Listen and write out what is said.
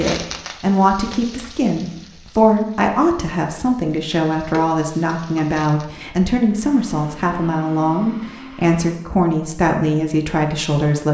and want to keep the skin, for I ought to have something to show after all this knocking about and turning somersaults half a mile long," answered Corny stoutly, as he tried to shoulder his little bag.